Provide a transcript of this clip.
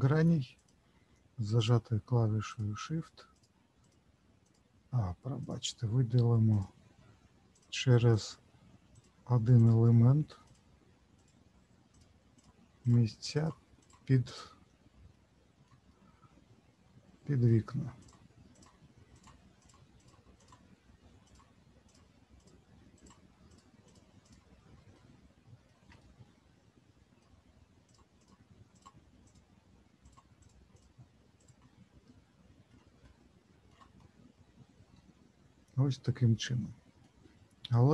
граней, зажатою клавішою Shift. Пробачте, виділимо через один елемент місця під вікна. Ось таким чином.